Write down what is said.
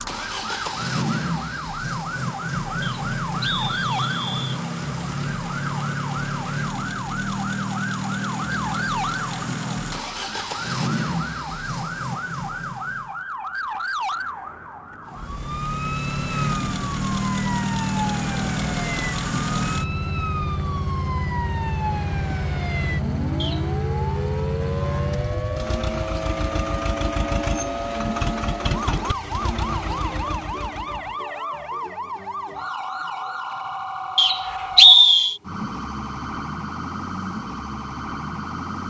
(no speech)